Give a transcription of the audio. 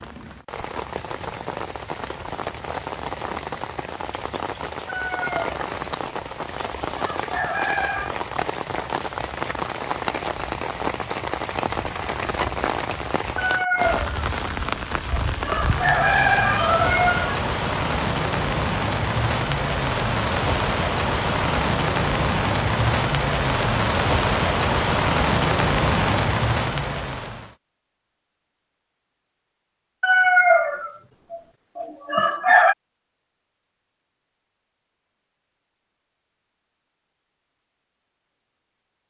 (no speech)